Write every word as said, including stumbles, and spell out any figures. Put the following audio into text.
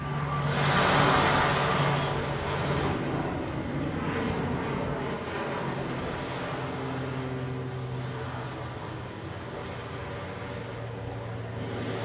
(no speech)